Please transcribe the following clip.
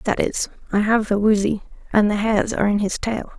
That is, I have the Woozy, and the hairs are in his tail.